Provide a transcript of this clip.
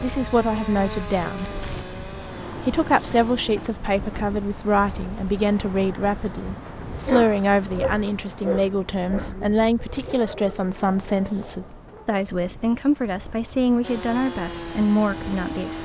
This is what I have noted down." He took up several sheets of paper covered with writing and began to read rapidly, slurring over the uninteresting legal terms and laying particular stress on some sentences. "Sympathize with and comfort us by saying we had done our best and more could not be expected.